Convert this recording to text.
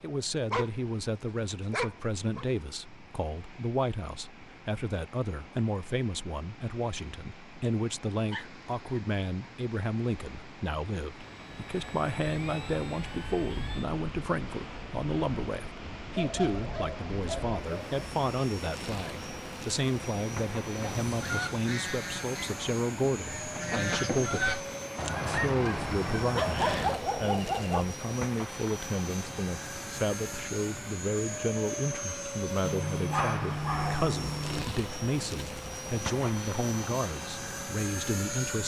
It was said that he was at the residence of President Davis, called the White House, after that other and more famous one at Washington, in which the lank, awkward man Abraham Lincoln now lived. He kissed my hand like that once before when I went to Frankfurt on the lumber raft. He too, like the boy's father, had fought under that flag, the same flag that had led him up the flame-swept slopes of Cerro Gordo and Chapultepec. Shows were provided, and an uncommonly full attendance the next Sabbath showed the very general interest the matter had excited. Cousin Dick Mason had joined the Home Guards, raised in the interest